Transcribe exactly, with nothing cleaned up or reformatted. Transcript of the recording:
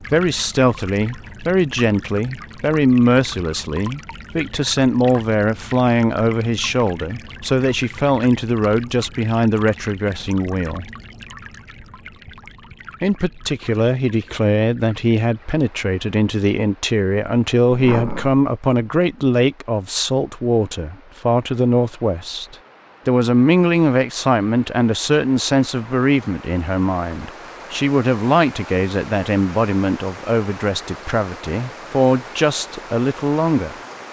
Very stealthily, very gently, very mercilessly, Victor sent Morvera flying over his shoulder, so that she fell into the road just behind the retrogressing wheel. In particular, he declared that he had penetrated into the interior until he had come upon a great lake of salt water, far to the northwest. There was a mingling of excitement and a certain sense of bereavement in her mind. She would have liked to gaze at that embodiment of overdressed depravity for just a little longer.